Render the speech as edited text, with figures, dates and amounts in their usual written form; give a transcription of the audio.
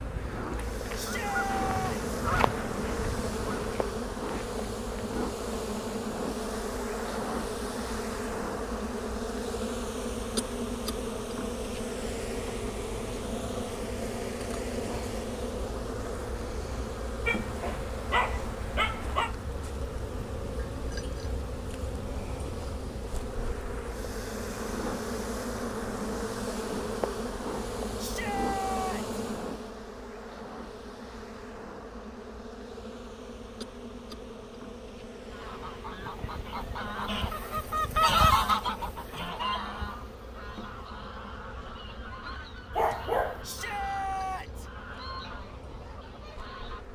(no speech)